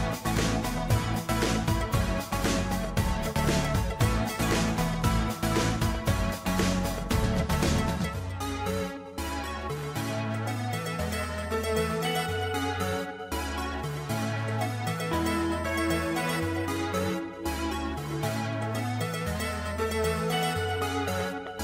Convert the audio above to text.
(no speech)